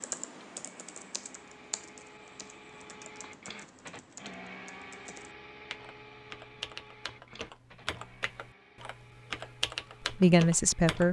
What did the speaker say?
Vegan Mrs. Pepper.